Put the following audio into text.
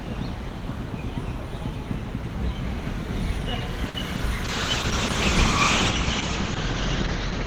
(no speech)